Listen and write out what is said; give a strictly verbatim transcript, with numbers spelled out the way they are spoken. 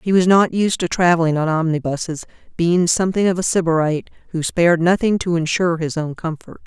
He was not used to traveling on omnibuses, being something of a sybarite who spared nothing to ensure his own comfort.